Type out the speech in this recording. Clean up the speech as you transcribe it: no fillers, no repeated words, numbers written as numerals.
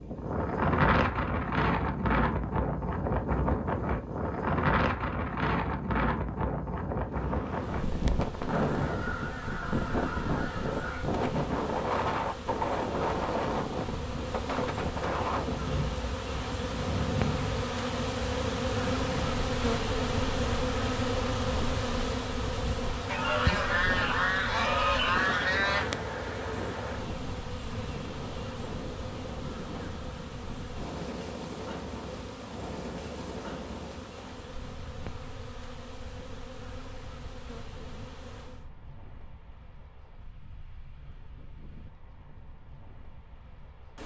(no speech)